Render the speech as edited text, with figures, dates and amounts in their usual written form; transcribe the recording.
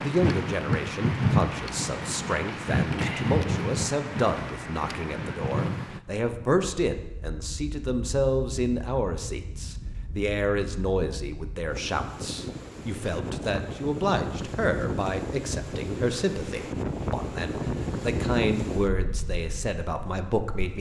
The younger generation, conscious of strength and tumultuous, have done with knocking at the door. They have burst in and seated themselves in our seats. The air is noisy with their shouts. You felt that you obliged her by accepting her sympathy. On then, the kind words they said about my book made me